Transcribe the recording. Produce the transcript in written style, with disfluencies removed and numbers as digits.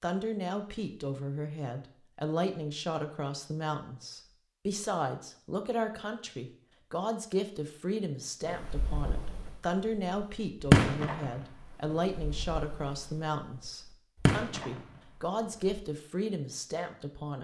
Thunder now peeped over her head, and lightning shot across the mountains. Besides, look at our country. God's gift of freedom is stamped upon it. Thunder now peeped over her head, and lightning shot across the mountains. Country, God's gift of freedom is stamped upon it.